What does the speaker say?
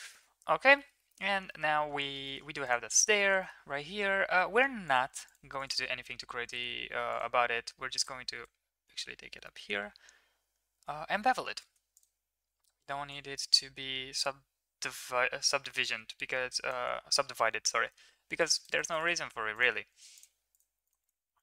Okay, and now we do have that stair right here. We're not going to do anything too crazy about it. We're just going to actually take it up here and bevel it. Don't need it to be subdivided because there's no reason for it really.